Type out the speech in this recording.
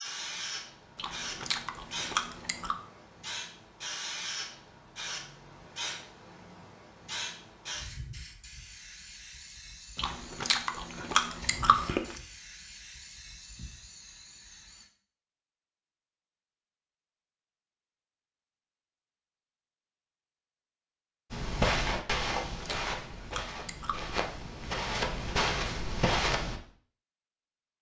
(no speech)